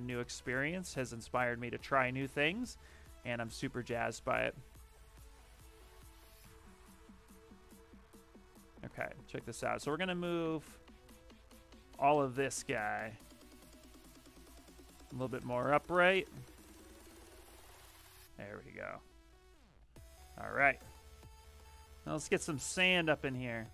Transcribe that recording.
new experience has inspired me to try new things, and I'm super jazzed by it. Okay, check this out. So we're going to move all of this guy a little bit more upright. There we go. All right. Now let's get some sand up in here.